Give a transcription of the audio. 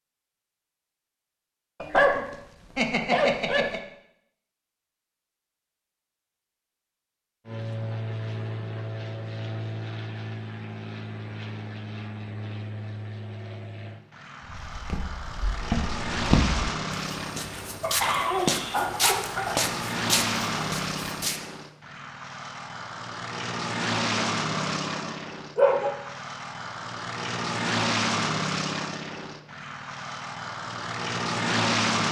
(no speech)